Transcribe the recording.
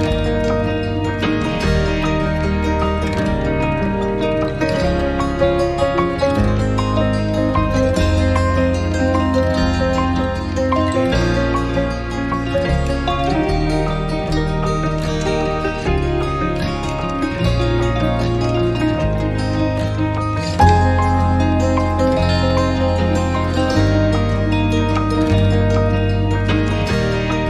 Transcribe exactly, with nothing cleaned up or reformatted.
(no speech)